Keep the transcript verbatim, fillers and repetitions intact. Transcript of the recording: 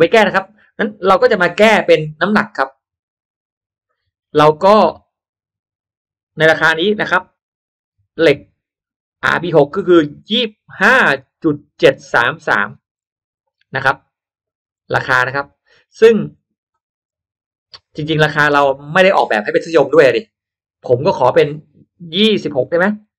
ไปแก้นะครับนั้นเราก็จะมาแก้เป็นน้ำหนักครับเราก็ในราคานี้นะครับเหล็ก อาร์ บี หก ก็คือ ยี่สิบห้าจุดเจ็ดสามสาม นะครับราคานะครับซึ่งจริงๆราคาเราไม่ได้ออกแบบให้เป็นทศนิยมด้วยดิผมก็ขอเป็นยี่สิบหกได้ไหม